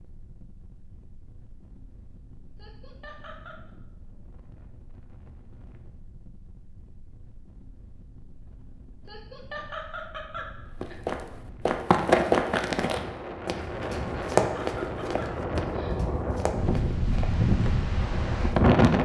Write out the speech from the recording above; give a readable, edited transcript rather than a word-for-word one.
(no speech)